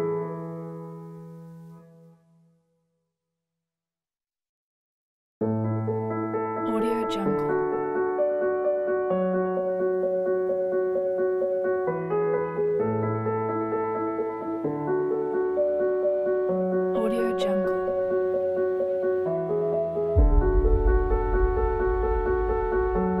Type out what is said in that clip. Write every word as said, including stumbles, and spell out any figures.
Audio Jungle. Audio Jungle.